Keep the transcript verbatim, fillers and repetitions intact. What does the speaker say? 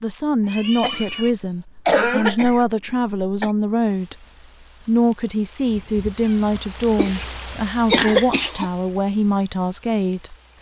The sun had not yet risen, and no other traveller was on the road, nor could he see through the dim light of dawn a house or watch tower where he might ask aid.